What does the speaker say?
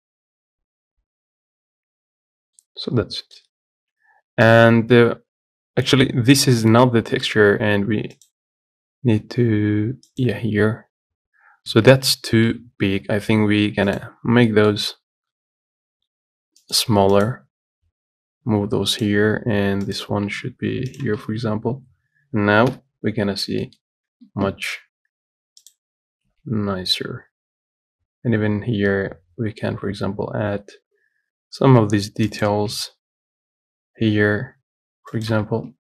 So that's it. And actually, this is not the texture, and we need to, yeah, here. So that's too big. I think we're gonna make those smaller, move those here, and this one should be here, for example. Now we're gonna see much nicer. And even here we can, for example, add some of these details here, for example.